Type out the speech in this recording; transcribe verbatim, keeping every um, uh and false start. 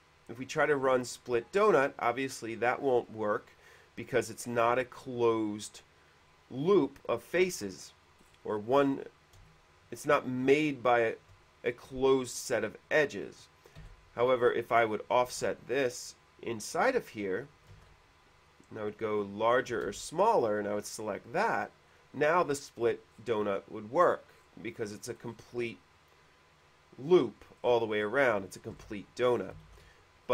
If we try to run split donut, obviously that won't work because it's not a closed loop of faces, or one, it's not made by a, a closed set of edges. However, if I would offset this inside of here, and I would go larger or smaller, and I would select that, now the split donut would work because it's a complete loop all the way around. It's a complete donut.